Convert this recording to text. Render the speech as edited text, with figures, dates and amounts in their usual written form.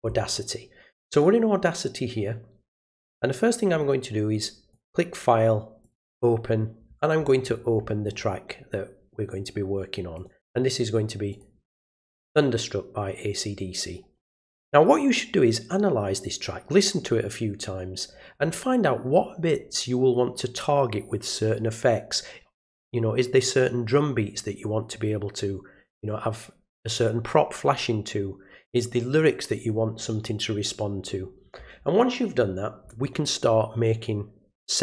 Audacity. So we're in Audacity here, and the first thing I'm going to do is click File, Open, and I'm going to open the track that we're going to be working on, and this is going to be Thunderstruck by AC/DC. Now what you should do is analyze this track, listen to it a few times, and find out what bits you will want to target with certain effects. You know, is there certain drum beats that you want to be able to, you know, have a certain prop flashing to? Is the lyrics that you want something to respond to? And once you've done that, we can start making